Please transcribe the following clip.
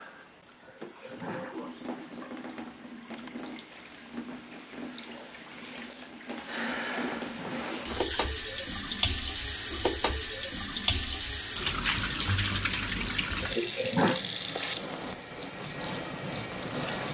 (no speech)